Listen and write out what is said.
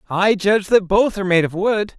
I judge that both are made of wood.